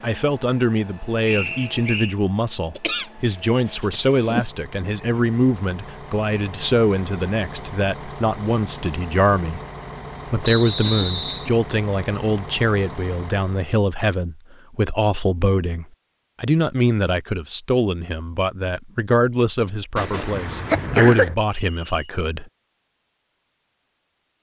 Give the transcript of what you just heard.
I felt under me the play of each individual muscle. His joints were so elastic and his every movement glided so into the next that not once did he jar me. But there was the moon, jolting like an old chariot wheel down the hill of heaven, with awful boding. I do not mean that I could have stolen him, but that, regardless of his proper place, I would have bought him if I could.